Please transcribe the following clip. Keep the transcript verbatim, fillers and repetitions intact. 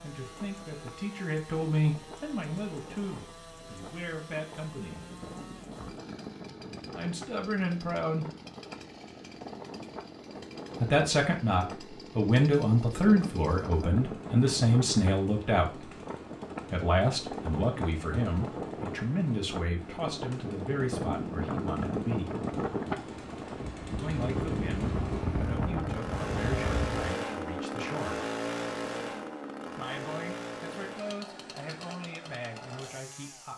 And to think that the teacher had told me, and my mother too, beware of bad company. I'm stubborn and proud. At that second knock, a window on the third floor opened, and the same snail looked out. At last, and luckily for him, a tremendous wave tossed him to the very spot where he wanted to be. Going like the wind, Pinocchio took a very short time to reach the shore. My boy, that's where it goes. I have only a bag in which I keep